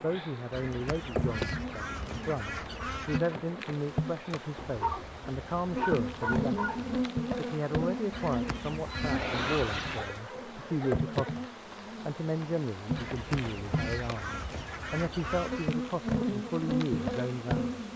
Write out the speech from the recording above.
Those who had only lately joined themselves in front, it was evident from the expression of his face and the calm assurance of his action, that he had already acquired a somewhat proud and warlike bearing peculiar to Cossacks, and to men generally who continually carry arms, and that he felt he was a Cossack and fully knew his own valour.